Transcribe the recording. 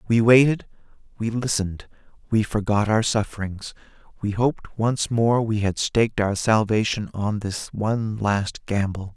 We waited, we listened, we forgot our sufferings. We hoped once more we had staked our salvation on this one last gamble.